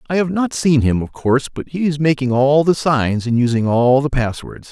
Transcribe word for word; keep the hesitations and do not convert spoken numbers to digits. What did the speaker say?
I have not seen him, of course, but he is making all the signs and using all the passwords.